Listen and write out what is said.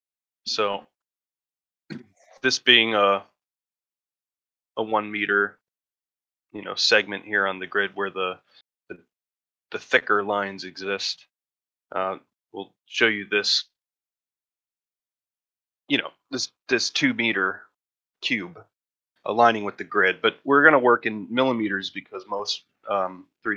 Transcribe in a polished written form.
So this being a 1 meter, segment here on the grid where the thicker lines exist, we'll show you this, this 2 meter cube aligning with the grid, but we're going to work in millimeters because most 3D